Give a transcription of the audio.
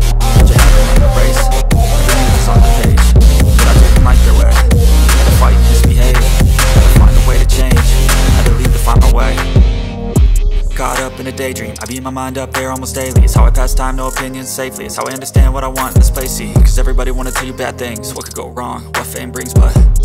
Put your hand on the brace, the music's on the page. But I didn't like their way. Had to fight and misbehave. Had to find a way to change. Had to leave to find my way. Caught up in a daydream, I beat my mind up there almost daily. It's how I pass time, no opinions safely. It's how I understand what I want in this place. See, cause everybody wanna tell you bad things. What could go wrong, what fame brings, but